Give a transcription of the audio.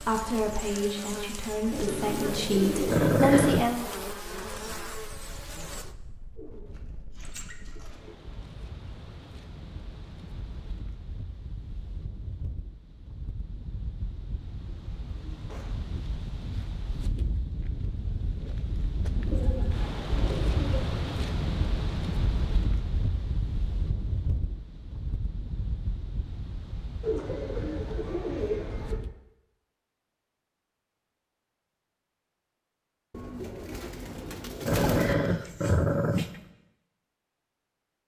After a page, and she turned to the second sheet. Nancy Ann.